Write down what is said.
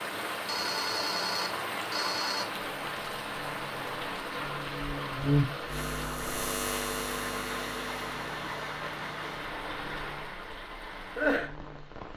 (no speech)